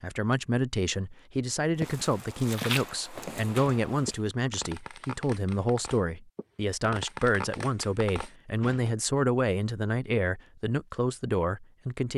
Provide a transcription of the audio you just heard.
After much meditation, he decided to consult the King of the Knooks, and going at once to his majesty, he told him the whole story. The astonished birds at once obeyed, and when they had soared away into the night air, the Knook closed the door and continued